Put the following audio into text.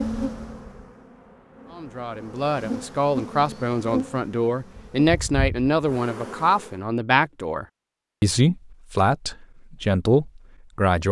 Palm dried in blood of a skull and crossbones on the front door, and next night another one of a coffin on the back door. Easy, flat, gentle, gradual.